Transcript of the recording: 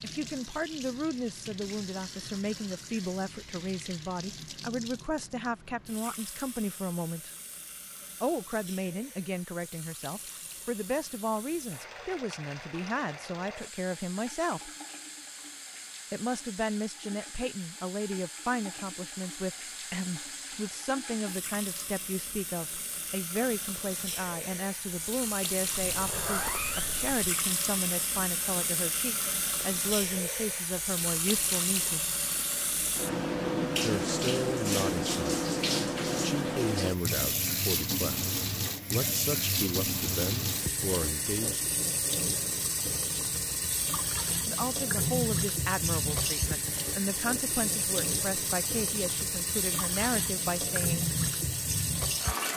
If you can pardon the rudeness, said the wounded officer, making a feeble effort to raise his body, I would request to have Captain Lawton's company for a moment. Oh, cried the maiden, again correcting herself, for the best of all reasons. There was none to be had, so I took care of him myself. It must have been Miss Jeanette Peyton, a lady of fine accomplishments with something of the kind of step you speak of, a very complacent eye, and as to the bloom, I dare say officers of charity can summon as fine a color to her cheeks as glows in the faces of her more youthful nieces. They're still not as sharp, chiefly hammered out for the craft. Let such be left to them who are engaged. It altered the whole of this admirable treatment, and the consequences were expressed by Katie as she concluded her narrative by saying,